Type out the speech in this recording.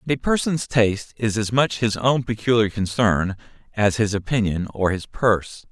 A person's taste is as much his own peculiar concern as his opinion or his purse.